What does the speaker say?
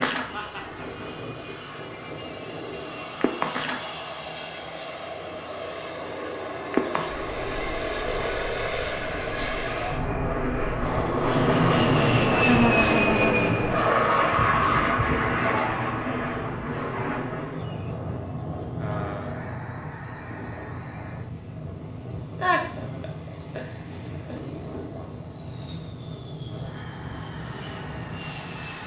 (no speech)